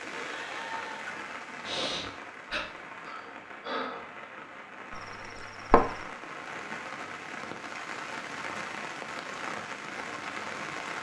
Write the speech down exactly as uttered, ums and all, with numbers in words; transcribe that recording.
(no speech)